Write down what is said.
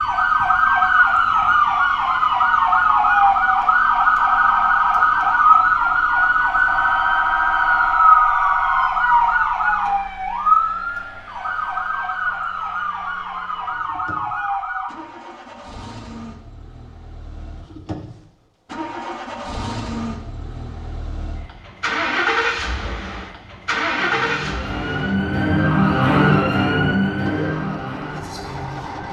(no speech)